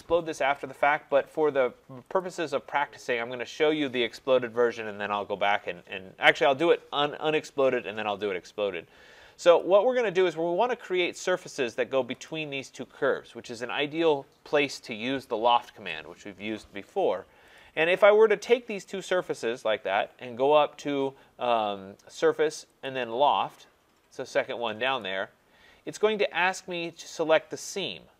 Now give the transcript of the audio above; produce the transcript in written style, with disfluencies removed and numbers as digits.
explode this after the fact, but for the purposes of practicing, I'm going to show you the exploded version, and then I'll go back and actually I'll do it unexploded, and then I'll do it exploded. So what we're going to do is we want to create surfaces that go between these two curves, which is an ideal place to use the loft command, which we've used before. And if I were to take these two surfaces like that and go up to surface and then loft, so second one down there, it's going to ask me to select the seam.